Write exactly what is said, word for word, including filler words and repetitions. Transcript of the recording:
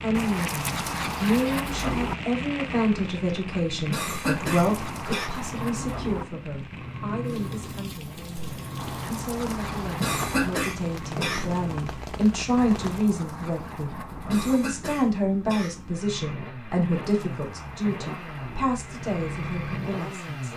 and needy. Miriam shall have every advantage of education. Wealth is possibly secure for her, either in this country or in Europe. And so in that letter, Lord Dainty, Granny, in trying to reason correctly, and to understand her embarrassed position and her difficult duty, passed the day as if it could be lessons.